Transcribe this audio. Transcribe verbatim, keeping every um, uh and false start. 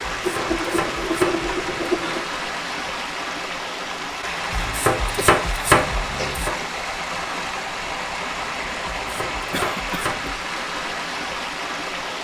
(no speech)